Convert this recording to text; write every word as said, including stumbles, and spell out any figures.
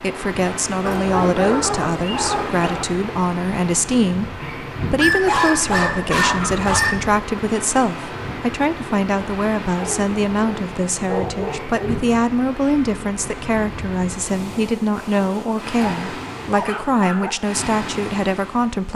It forgets not only all it owes to others, gratitude, honor, and esteem, but even the closer obligations it has contracted with itself. I tried to find out the whereabouts and the amount of this heritage, but with the admirable indifference that characterizes him, he did not know or care, like a crime which no statute had ever contemplated.